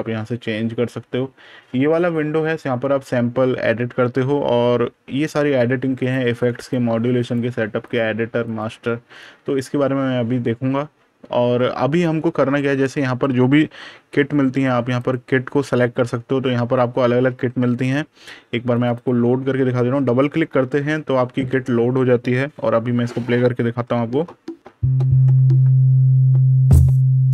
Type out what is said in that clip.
आप यहाँ से चेंज कर सकते हो। ये वाला विंडो है, यहाँ पर आप सैंपल एडिट करते हो और ये सारी एडिटिंग के हैं, इफ़ेक्ट्स के, मॉड्यूलेशन के, सेटअप के, एडिटर, मास्टर, तो इसके बारे में मैं अभी देखूँगा। और अभी हमको करना क्या है, जैसे यहाँ पर जो भी किट मिलती हैं आप यहाँ पर किट को सेलेक्ट कर सकते हो। तो यहाँ पर आपको अलग अलग किट मिलती हैं, एक बार मैं आपको लोड करके दिखा दे रहा हूँ। डबल क्लिक करते हैं तो आपकी किट लोड हो जाती है और अभी मैं इसको प्ले करके दिखाता हूँ आपको।